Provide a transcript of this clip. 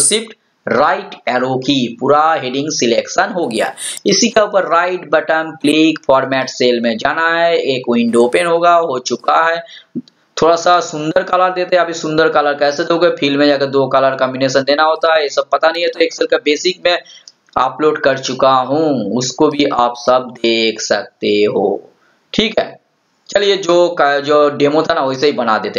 Shift right arrow की, पूरा heading selection हो गया। इसी के ऊपर right button click format cell में जाना है, एक विंडो ओपन होगा, हो चुका है। थोड़ा सा सुंदर कलर देते हैं। अभी सुंदर कलर कैसे दोगे, फिल में जाकर 2 कलर कॉम्बिनेशन देना होता है, ये सब पता नहीं है तो एक्सेल का बेसिक में अपलोड कर चुका हूं, उसको भी आप सब देख सकते हो। ठीक है, चलिए जो डेमो था ना वैसे ही बना देते हैं।